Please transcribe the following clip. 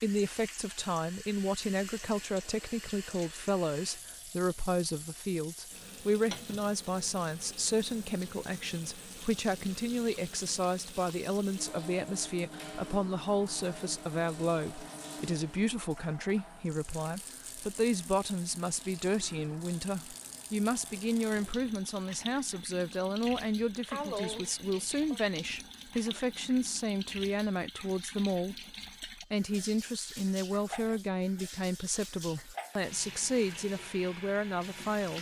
In the effects of time, in what in agriculture are technically called fallows, the repose of the fields, we recognise by science certain chemical actions which are continually exercised by the elements of the atmosphere upon the whole surface of our globe. It is a beautiful country, he replied, but these bottoms must be dirty in winter. You must begin your improvements on this house, observed Eleanor, and your difficulties will soon vanish. His affections seemed to reanimate towards them all, and his interest in their welfare again became perceptible. Plant succeeds in a field where another fails.